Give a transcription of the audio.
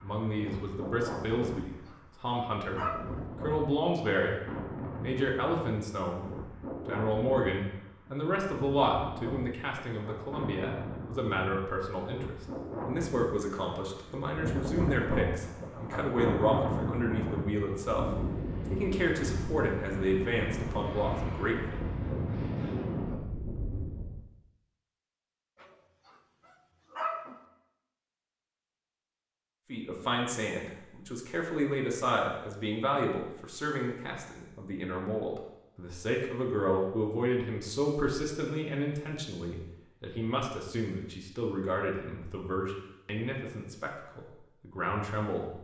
Among these was the brisk Bilsby, Tom Hunter, Colonel Blomsberry, Major Elphinsnow, General Morgan, and the rest of the lot to whom the casting of the Columbiad was a matter of personal interest. When this work was accomplished, the miners resumed their picks and cut away the rock from underneath the wheel itself, taking care to support it as they advanced upon blocks of great. Feet of fine sand, which was carefully laid aside as being valuable for serving the casting of the inner mold, for the sake of a girl who avoided him so persistently and intentionally that he must assume that she still regarded him with aversion. A magnificent spectacle. The ground trembled.